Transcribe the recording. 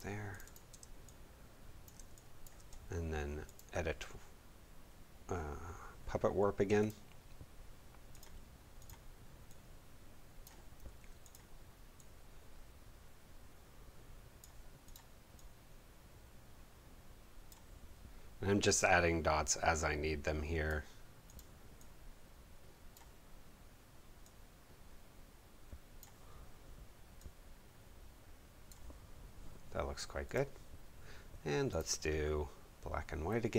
there. And then edit Puppet Warp again. I'm just adding dots as I need them here. That looks quite good. And let's do black and white again.